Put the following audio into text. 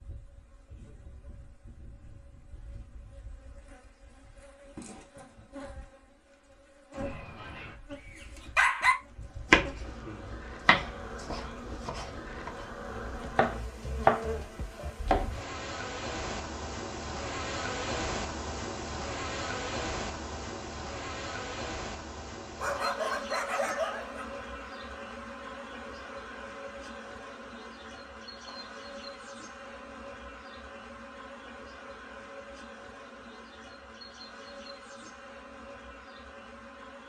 (no speech)